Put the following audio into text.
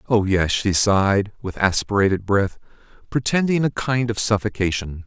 "Oh, yes," she sighed, with aspirated breath, pretending a kind of suffocation.